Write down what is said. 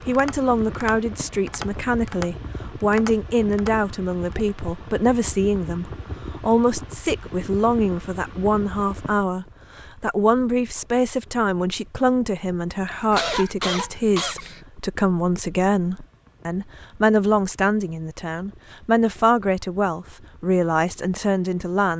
He went along the crowded streets mechanically, winding in and out among the people, but never seeing them, almost sick with longing for that 1/2 hour, that one brief space of time when she clung to him and her heart beat against his, to come once again. Men of long standing in the town, men of far greater wealth, realized and turned into land